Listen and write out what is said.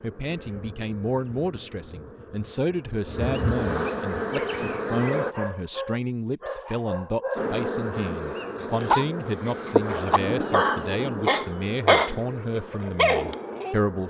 Her panting became more and more distressing, and so did her sad moans, and flecks of foam from her straining lips fell on Dot's face and hands. Fantine had not seen Javert since the day on which the mare had torn her from the mill. Terrible